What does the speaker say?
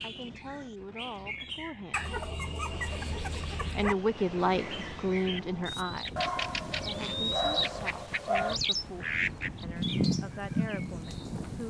I can tell you it all beforehand. And a wicked light gleamed in her eyes. I had been so soft to love the full energy of that Arab woman who,